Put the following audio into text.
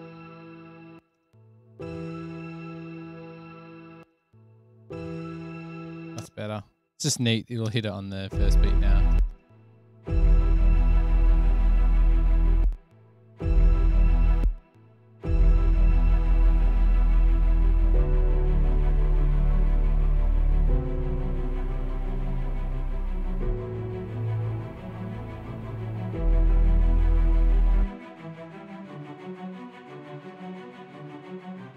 That's better. It's just neat. It'll hit it on the first beat now.